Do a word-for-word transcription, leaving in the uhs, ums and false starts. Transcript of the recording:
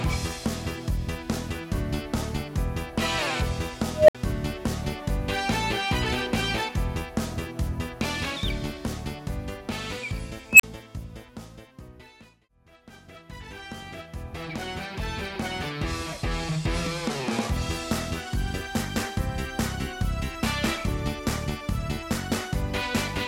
(no speech)